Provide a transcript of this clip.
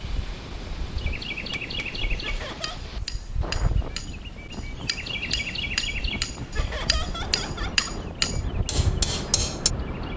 (no speech)